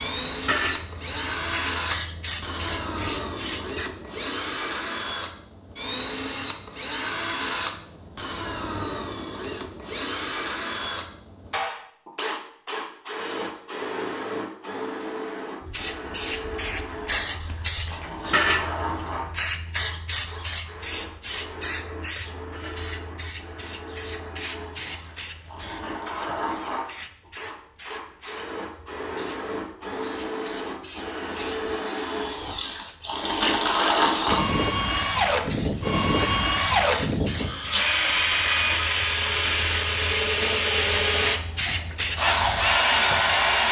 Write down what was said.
(no speech)